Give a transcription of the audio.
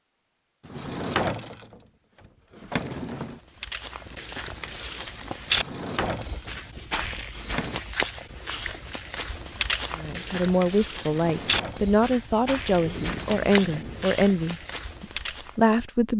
Eyes had a more wistful light, but not a thought of jealousy or anger or envy. It laughed with the